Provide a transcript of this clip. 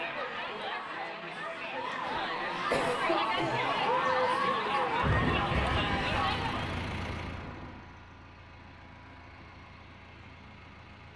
(no speech)